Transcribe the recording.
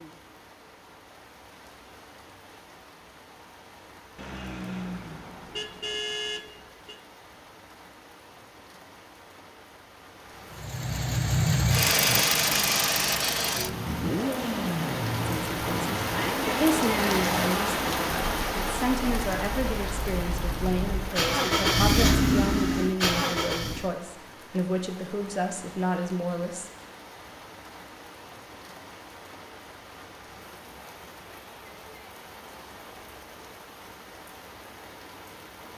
Sentiments are everyday experience of blame and praise, which are objects beyond the dominion of the will of choice, and of which it behooves us, if not as moralists,